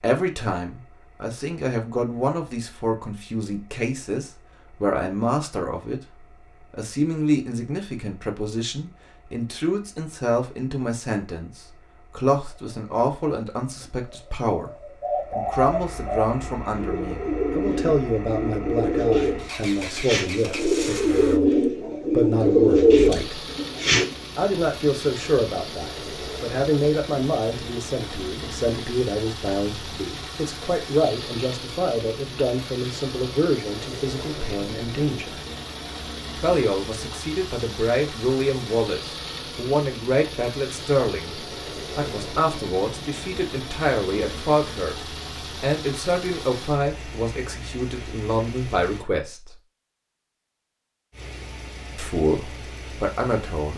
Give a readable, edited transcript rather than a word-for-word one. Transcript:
Every time I think I have got one of these 4 confusing cases where I am master of it, a seemingly insignificant preposition intrudes itself into my sentence, clothed with an awful and unsuspected power, and crumbles the ground from under me. I will tell you about my black eye and my swollen lip, if you will, but not a word of fight. I did not feel so sure about that, but having made up my mind to be a centipede I was bound to be. It's quite right and justifiable if done from a simple aversion to physical pain and danger. Balliol was succeeded by the brave William Wallace, who won a great battle at Stirling, but was afterwards defeated entirely at Falkirk, and in 1305 was executed in London by request. Fool by Anatole.